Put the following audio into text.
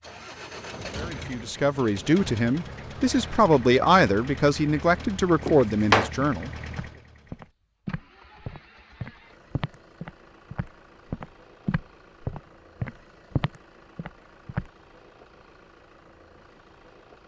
Very few discoveries due to him. This is probably either because he neglected to record them in his journal.